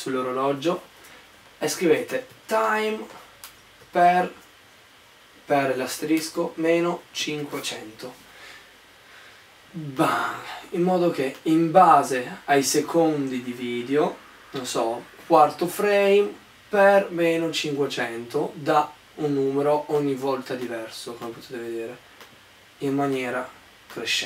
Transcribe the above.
sull'orologio e scrivete time per l'asterisco meno 500. Bam! In modo che in base ai secondi di video, non so, quarto frame per meno 500 dà un numero ogni volta diverso, come potete vedere, in maniera crescente.